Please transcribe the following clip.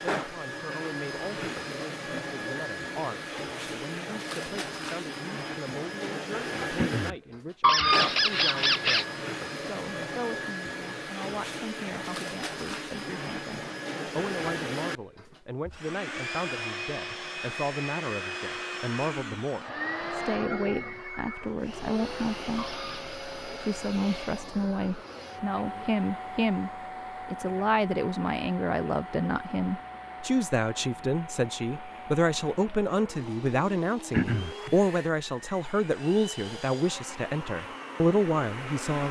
Over time, Sir Owen made alterations to the letter, art, but when he reached the place, he found it used in a molding shirt for the night in rich armor and gowns. So with me, and I'll watch from here how he gets through everything. Owen alighted marveling, and went to the knight and found that he was dead, and saw the matter of his death, and marveled the more. Stay, wait, afterwards, I won't have fun. She suddenly thrust him away. No, him. It's a lie that it was my anger I loved, and not him. Choose thou, chieftain, said she, whether I shall open unto thee without announcing thee, or whether I shall tell her that rules here that thou wishest to enter. A little while he saw